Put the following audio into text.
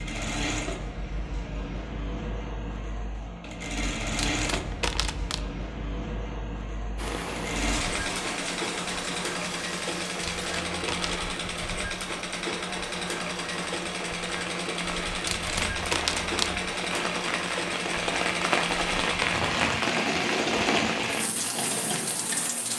(no speech)